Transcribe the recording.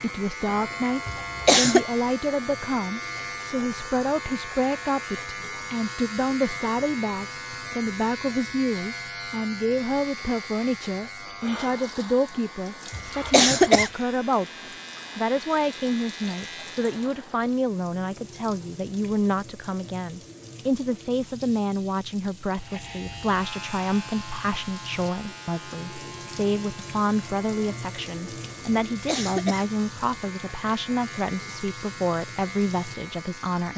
It was dark night when he alighted at the khan, so he spread out his prayer carpet and took down the saddle bags from the back of his mule, and gave her with her furniture in charge of the doorkeeper, that he might walk her about. "That is why I came here tonight, so that you would find me alone and I could tell you that you were not to come again." Into the face of the man watching her breathlessly flashed a triumphant, passionate joy. Leslie, save with a fond brotherly affection, and that he did love Magdalen Crawford with a passion that threatened to sweep before it every vestige of his honour